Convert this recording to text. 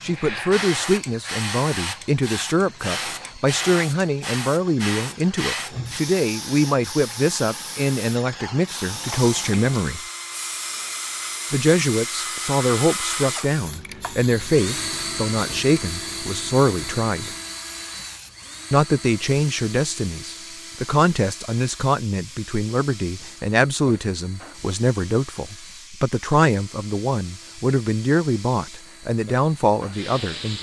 She put further sweetness and body into the stirrup cup by stirring honey and barley meal into it. Today, we might whip this up in an electric mixer to toast her memory. The Jesuits saw their hopes struck down, and their faith, though not shaken, was sorely tried. Not that they changed her destinies. The contest on this continent between liberty and absolutism was never doubtful, but the triumph of the one would have been dearly bought, and the downfall of the other